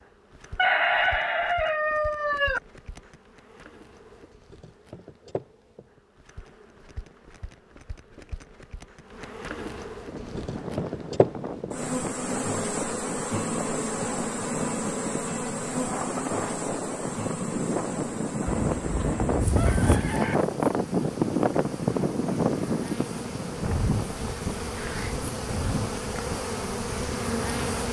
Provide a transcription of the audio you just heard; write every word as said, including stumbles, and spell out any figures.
(no speech)